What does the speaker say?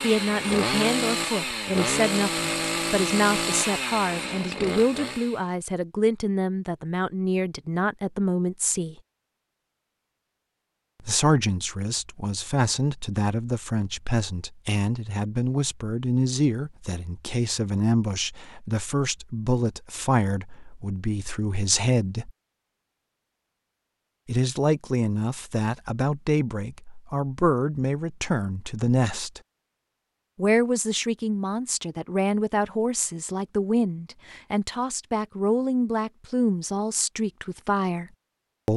He had not moved hand or foot, and he said nothing, but his mouth was set hard, and his bewildered blue eyes had a glint in them that the mountaineer did not at the moment see. The sergeant's wrist was fastened to that of the French peasant, and it had been whispered in his ear that in case of an ambush, the first bullet fired would be through his head. It is likely enough that, about daybreak, our bird may return to the nest. Where was the shrieking monster that ran without horses like the wind, and tossed back rolling black plumes all streaked with fire?